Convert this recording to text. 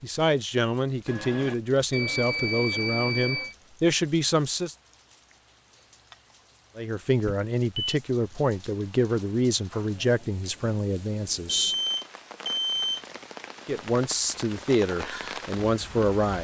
Besides, gentlemen, he continued, addressing himself to those around him, there should be some system. Lay her finger on any particular point that would give her the reason for rejecting his friendly advances. Get once to the theater, and once for a ride.